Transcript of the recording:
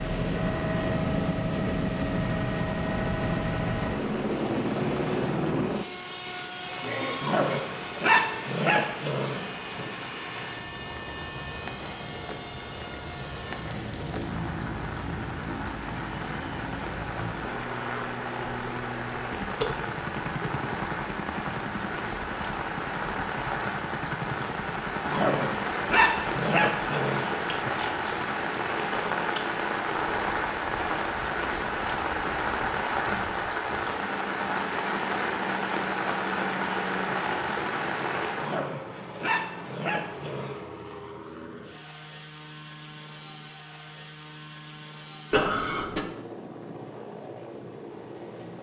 (no speech)